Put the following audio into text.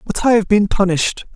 would I have been punished?